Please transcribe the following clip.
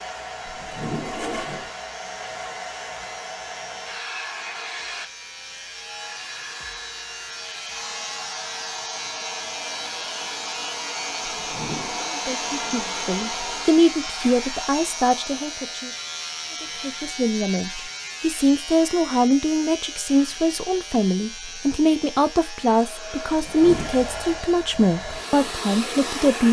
Genügend 4 that I starched the handkerchief. The trick is lineament. He thinks there is no harm in doing magic things for his own family, and he made me out of glass because the meat cats drink too much milk. Over time, looked at the